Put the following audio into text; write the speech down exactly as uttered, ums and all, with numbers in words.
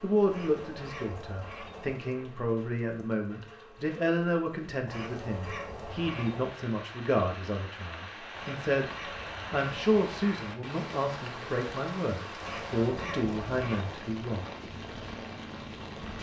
The warden looked at his daughter, thinking, probably at the moment, that if Elinor were contented with him, he need not so much regard his other child, and said, "I am sure Susan will not ask me to break my word, or to do what I know to be wrong."